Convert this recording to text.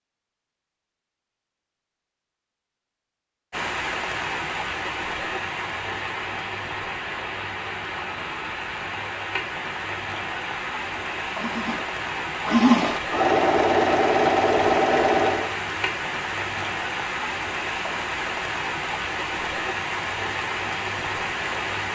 (no speech)